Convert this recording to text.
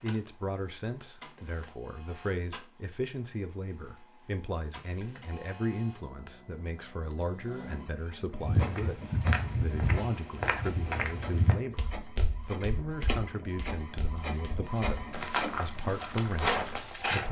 In its broader sense, therefore, the phrase efficiency of labor implies any and every influence that makes for a larger and better supply of goods that is logically attributable to labor. The laborer's contribution to the value of the product, as part for rent,